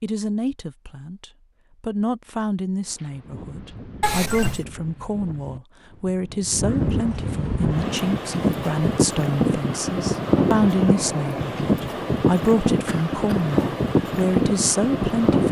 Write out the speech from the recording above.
It is a native plant, but not found in this neighbourhood. I brought it from Cornwall, where it is so plentiful in the chinks of the granite stone fences. Found in this neighbourhood. I brought it from Cornwall, where it is so plentiful